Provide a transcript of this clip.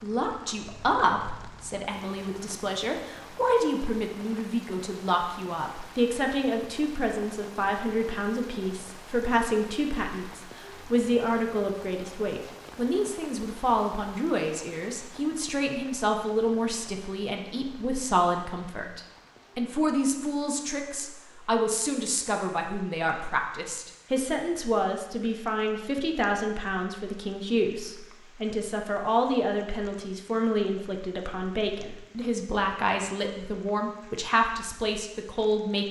"Locked you up?" said Emily with displeasure. "Why do you permit Ludovico to lock you up?" "The accepting of 2 presents of 500 pounds apiece for passing 2 patents was the article of greatest weight." When these things would fall upon Drouet's ears, he would straighten himself a little more stiffly and eat with solid comfort. "And for these fools' tricks, I will soon discover by whom they are practiced." His sentence was to be fined 50,000 pounds for the king's use, and to suffer all the other penalties formerly inflicted upon Bacon. His black eyes lit with a warmth which half displaced the cold